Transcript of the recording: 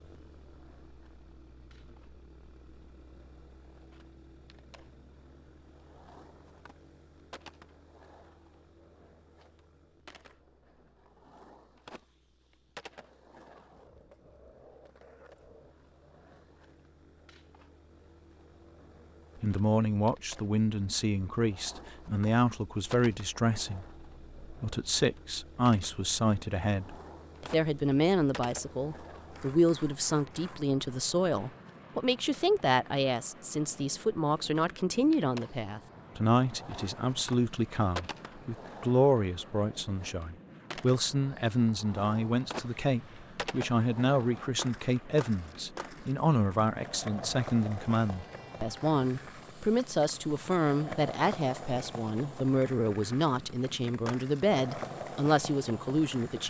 In the morning watch the wind and sea increased, and the outlook was very distressing. But at 6, ice was sighted ahead. If there had been a man on the bicycle, the wheels would have sunk deeply into the soil. What makes you think that? I asked, since these footmarks are not continued on the path. Tonight it is absolutely calm, with glorious bright sunshine. Wilson, Evans and I went to the Cape, which I had now rechristened Cape Evans, in honour of our excellent second-in-command. S1 permits us to affirm that at 1:30 the murderer was not in the chamber under the bed, unless he was in collusion with the